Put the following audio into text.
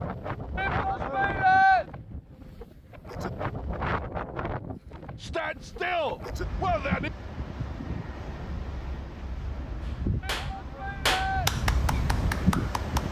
Stand still! Well then!